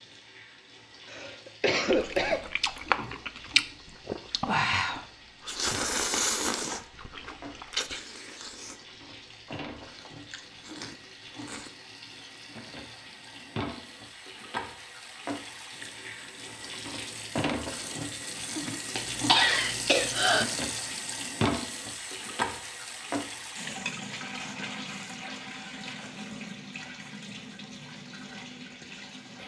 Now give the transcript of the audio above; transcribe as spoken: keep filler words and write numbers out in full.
Wow.